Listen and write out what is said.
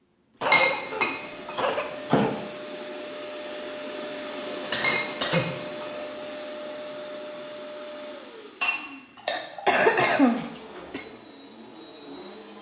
(no speech)